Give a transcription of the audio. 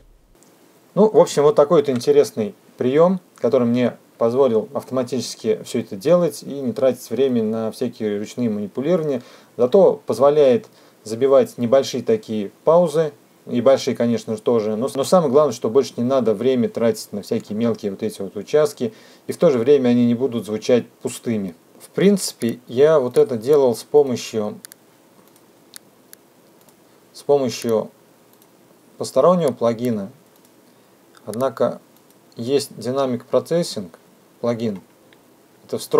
Ну, в общем, вот такой вот интересный прием, который мне позволил автоматически все это делать и не тратить время на всякие ручные манипулирования. Зато позволяет забивать небольшие такие паузы, и большие, конечно же, тоже. Но самое главное, что больше не надо время тратить на всякие мелкие вот эти вот участки, и в то же время они не будут звучать пустыми. В принципе, я вот это делал с помощью постороннего плагина. Однако есть Dynamic Processing плагин. Это встроенный